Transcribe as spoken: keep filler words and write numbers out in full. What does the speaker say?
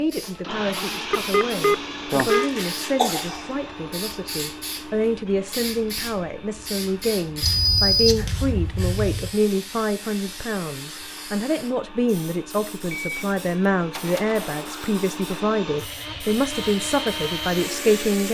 Immediately the parachute was cut away. The balloon ascended with frightful velocity, owing to the ascending power it necessarily gained by being freed from a weight of nearly five hundred pounds. And had it not been that its occupants applied their mouths to the airbags previously provided, they must have been suffocated by the escaping gas.